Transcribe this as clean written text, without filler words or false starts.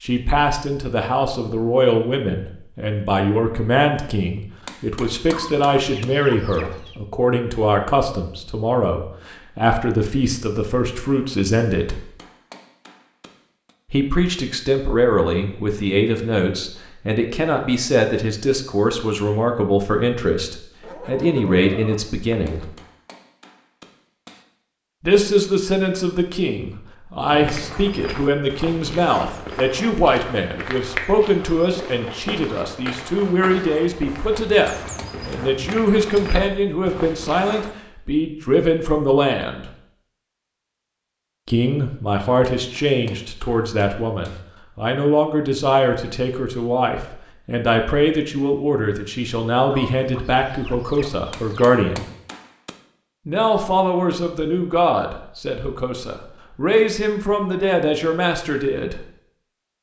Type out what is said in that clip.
She passed into the house of the royal women, and by your command, king, it was fixed that I should marry her, according to our customs, tomorrow, after the feast of the first fruits is ended." He preached extemporarily, with the aid of notes, and it cannot be said that his discourse was remarkable for interest, at any rate in its beginning. "This is the sentence of the king. I speak it who am the king's mouth, that you white men who have spoken to us and cheated us these 2 weary days be put to death, and that you his companion who have been silent be driven from the land. King, my heart is changed towards that woman. I no longer desire to take her to wife, and I pray that you will order that she shall now be handed back to Hokosa, her guardian." "Now, followers of the new god," said Hokosa, "raise him from the dead as your master did."